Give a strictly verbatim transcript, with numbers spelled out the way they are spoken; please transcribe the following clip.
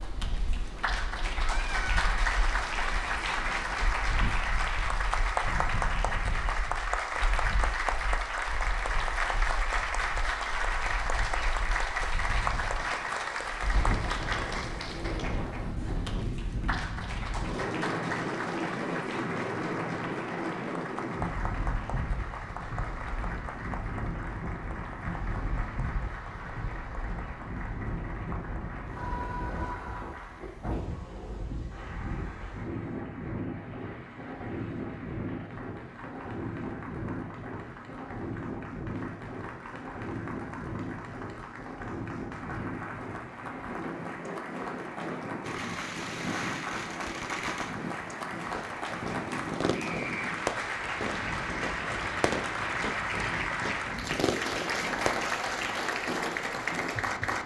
(no speech)